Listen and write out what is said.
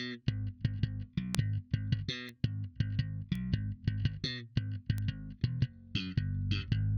(no speech)